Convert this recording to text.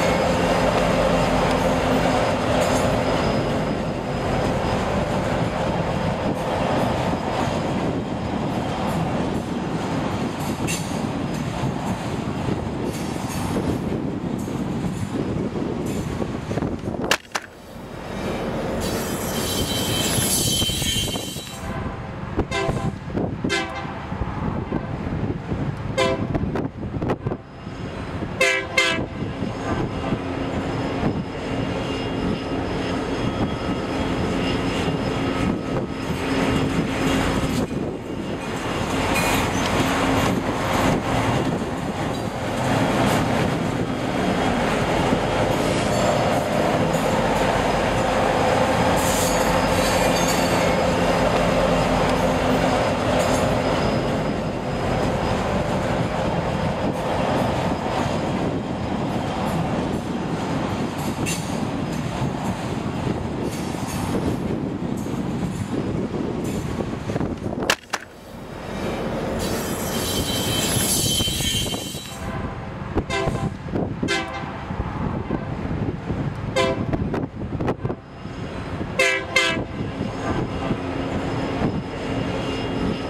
(no speech)